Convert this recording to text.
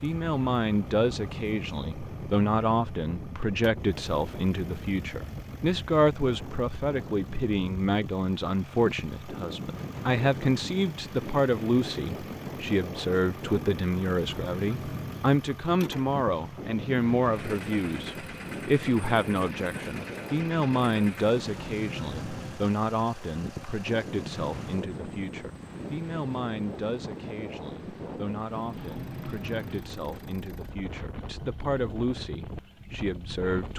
female mind does occasionally, though not often, project itself into the future. Miss Garth was prophetically pitying Magdalen's unfortunate husband. "I have conceived the part of Lucy," she observed with the demurest gravity. "I'm to come tomorrow and hear more of her views, if you have no objection." Female mind does occasionally, though not often, project itself into the future. Female mind does occasionally, though not often, project itself into the future. "The part of Lucy," she observed